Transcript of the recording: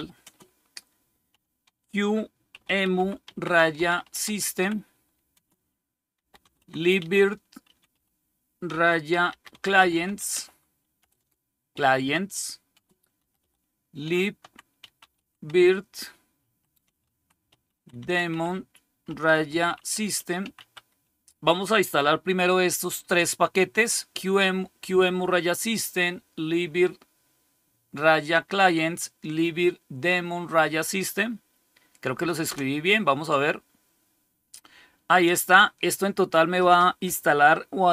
qemu raya system libvirt raya clients libvirt daemon raya system. Vamos a instalar primero estos tres paquetes, qemu raya system, libvirt raya clients, libvirt daemon raya system. Creo que los escribí bien, vamos a ver. Ahí está, esto en total me va a instalar o a